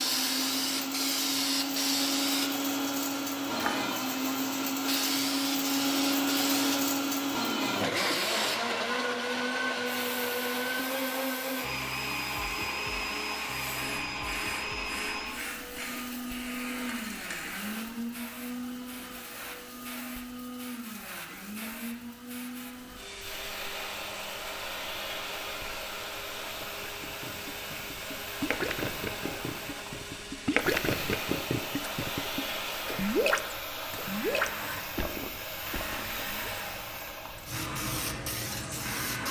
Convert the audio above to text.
(no speech)